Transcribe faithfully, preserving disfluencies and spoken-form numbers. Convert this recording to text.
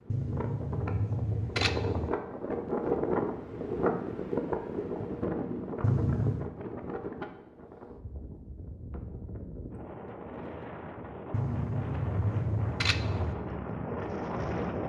(no speech)